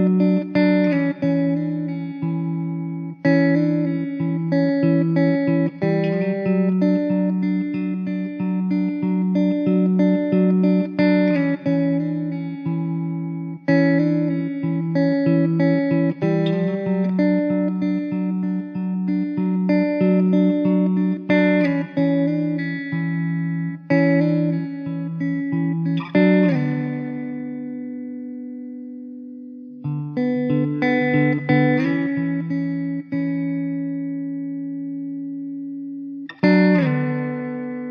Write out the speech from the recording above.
(no speech)